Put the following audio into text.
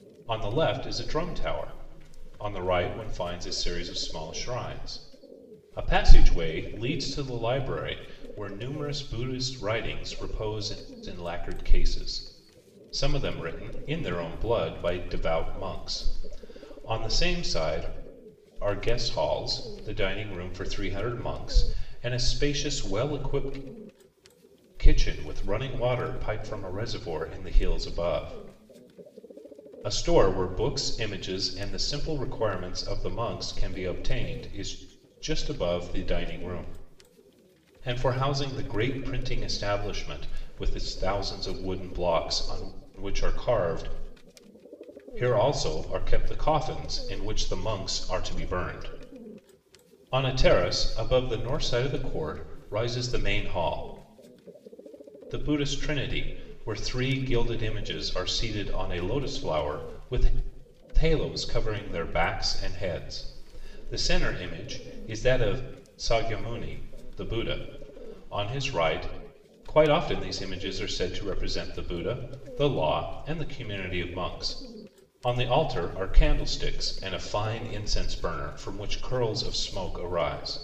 On the left is a drum tower. On the right one finds a series of small shrines. A passageway leads to the library where numerous Buddhist writings repose in lacquered cases, some of them written in their own blood by devout monks. On the same side are guest halls, the dining room for 300 monks, and a spacious, well-equipped kitchen with running water piped from a reservoir in the hills above. A store where books, images, and the simple requirements of the monks can be obtained is just above the dining room. And for housing the great printing establishment with its thousands of wooden blocks on which are carved, here also are kept the coffins in which the monks are to be burned. On a terrace above the north side of the court rises the main hall, the Buddhist Trinity, where 3 gilded images are seated on a lotus flower with halos covering their backs and heads. The center image is that of Sakyamuni, the Buddha. On his right, quite often these images are said to represent the Buddha, the law, and the community of monks. On the altar are candlesticks and a fine incense burner from which curls of smoke arise.